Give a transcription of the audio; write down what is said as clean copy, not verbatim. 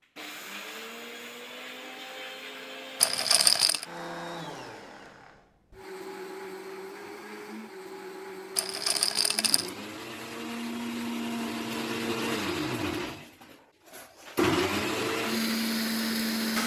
(no speech)